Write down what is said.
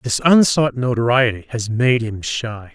This unsought notoriety has made him shy.